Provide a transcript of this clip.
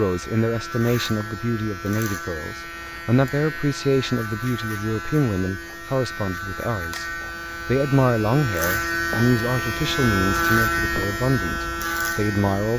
in their estimation of the beauty of the native girls, and that their appreciation of the beauty of European women corresponded with ours. They admire long hair and use artificial means to make it appear abundant. They admire